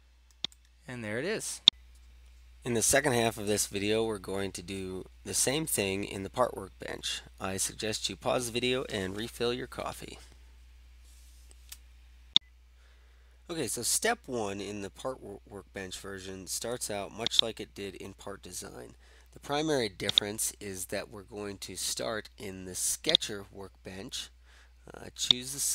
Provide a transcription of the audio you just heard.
And there it is. In the second half of this video, we're going to do the same thing in the part workbench. I suggest you pause the video and refill your coffee. Okay, so step 1 in the part workbench version starts out much like it did in part design. The primary difference is that we're going to start in the Sketcher workbench, choose the